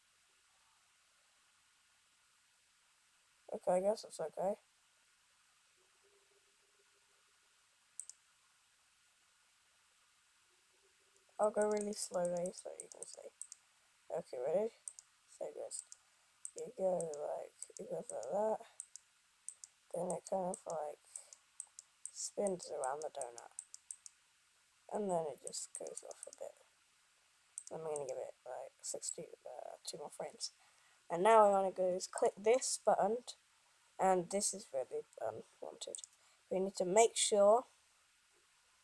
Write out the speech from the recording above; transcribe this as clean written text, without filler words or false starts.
Okay, I guess it's okay. I'll go really slowly so you can see. Okay, ready? So it goes like that. Then it kind of like spins around the donut. And then it just goes off a bit. I'm going to give it like 2 more frames. And now I want to go is click this button. And this is really wanted. We need to make sure